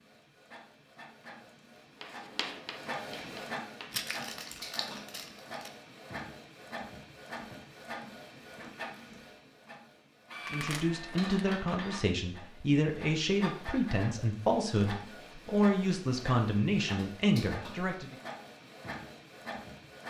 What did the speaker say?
Introduced into their conversation either a shade of pretense and falsehood, or useless condemnation and anger directed